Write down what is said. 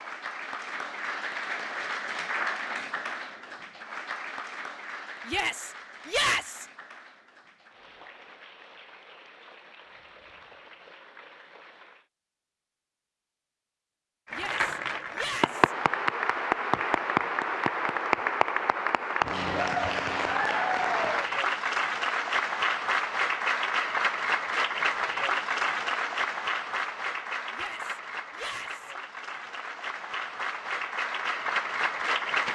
Yes! Yes!